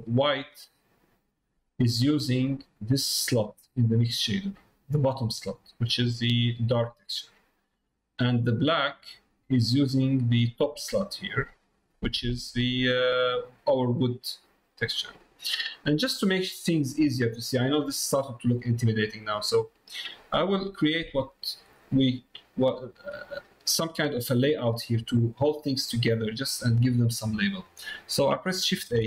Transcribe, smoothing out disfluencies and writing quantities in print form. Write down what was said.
white is using this slot in the mix shader, the bottom slot, which is the dark texture. And the black is using the top slot here, which is the our wood texture. And just to make things easier to see, I know this started to look intimidating now, so I will create some kind of a layout here to hold things together, just and give them some label. So I press Shift A